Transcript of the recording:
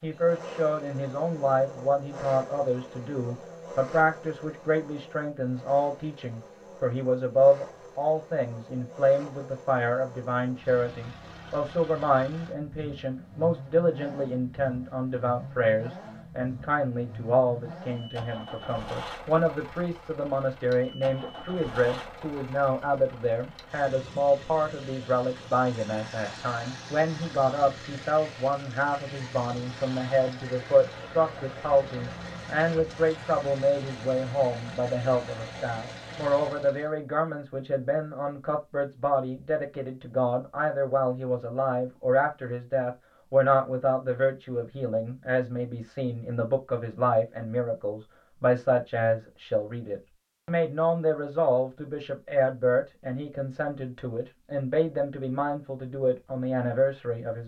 He first showed in his own life what he taught others to do, a practice which greatly strengthens all teaching, for he was above all things inflamed with the fire of divine charity, of sober mind and patient, most diligently intent on devout prayers, and kindly to all that came to him for comfort. One of the priests of the monastery, named Friedrich, who is now abbot there, had a small part of these relics by him at that time. When he got up, he felt one half of his body, from the head to the foot, struck with palsy, and with great trouble made his way home by the help of a staff. Moreover, the very garments which had been on Cuthbert's body, dedicated to God, either while he was alive or after his death, were not without the virtue of healing, as may be seen in the book of his life and miracles, by such as shall read it. He made known their resolve to Bishop Eadbert, and he consented to it, and bade them to be mindful to do it on the anniversary of his